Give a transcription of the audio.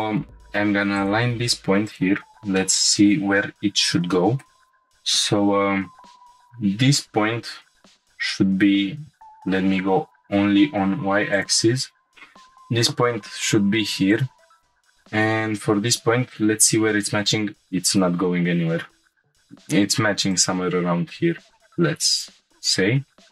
I'm gonna align this point here. Let's see where it should go. So this point should be, let me go only on y-axis. This point should be here. And for this point, let's see where it's matching. It's not going anywhere. It's matching somewhere around here, let's say.